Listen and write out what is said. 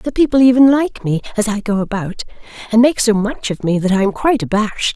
that people even like me as I go about, and make so much of me that I am quite abashed.